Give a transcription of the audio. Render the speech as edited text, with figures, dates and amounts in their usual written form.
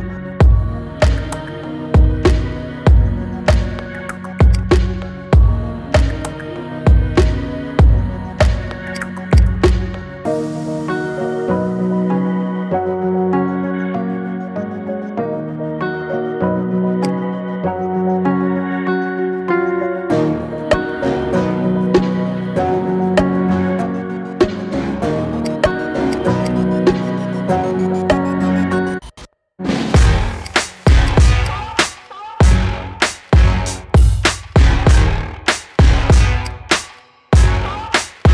(no speech)